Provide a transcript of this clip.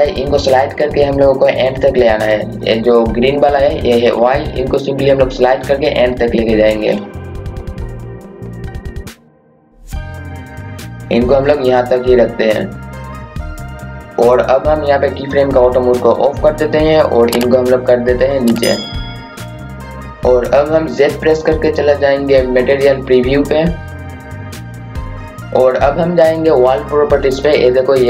इनको स्लाइड करके हम लोगों को एंड तक ले आना है। ये जो ग्रीन वाला है ये है वाई, इनको सिंपली हम लोग स्लाइड करके एंड तक लेके जाएंगे। इनको हम लोग यहाँ तक ही रखते हैं और अब हम यहाँ पे की फ्रेम का ऑटो मोड को ऑफ कर देते हैं और इनको हम लोग कर देते हैं नीचे। और अब हम Z प्रेस करके चले जाएंगे मटेरियल प्रीव्यू पे और अब हम जाएंगे वॉल प्रॉपर्टीज पे। ये देखो